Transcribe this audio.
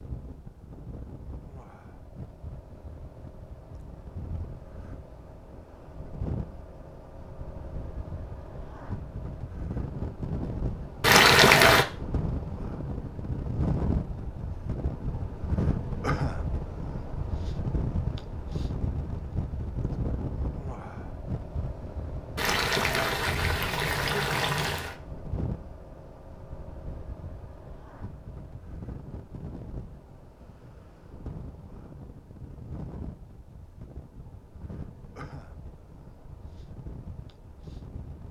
(no speech)